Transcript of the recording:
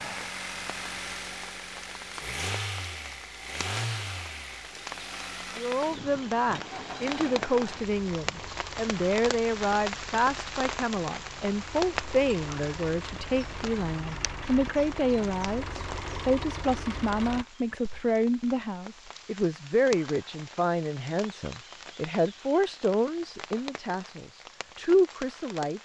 Drove them back into the coast of England, and there they arrived fast by Camelot, and full fain they were to take the land. When the great day arrived, Lotus Blossom's mamma makes a throne in the house. It was very rich and fine and handsome. It had 4 stones in the tassels, 2 chrysolite